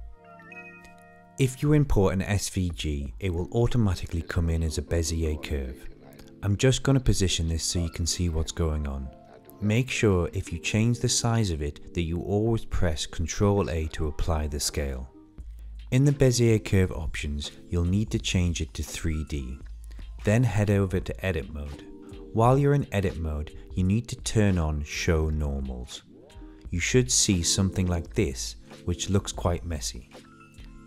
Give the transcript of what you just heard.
If you import an SVG, it will automatically come in as a Bezier curve. I'm just going to position this so you can see what's going on. Make sure if you change the size of it that you always press Ctrl-A to apply the scale. In the Bezier curve options, you'll need to change it to 3D. Then head over to edit mode. While you're in edit mode, you need to turn on show normals. You should see something like this, which looks quite messy.